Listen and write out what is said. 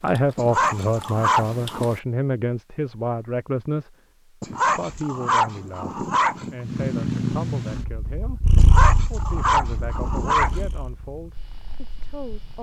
I have often heard my father caution him against his wild recklessness, but he would only laugh, and say that the tumble that killed him would be from the back of the world yet unfold.